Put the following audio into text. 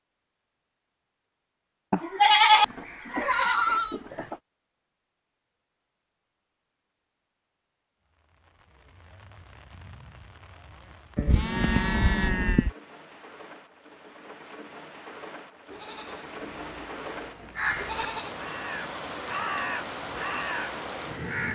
(no speech)